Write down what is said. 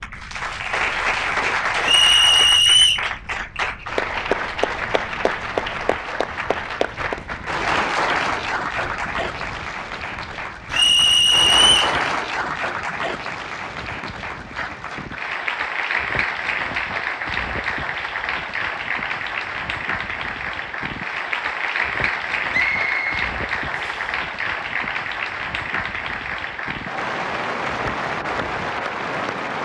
(no speech)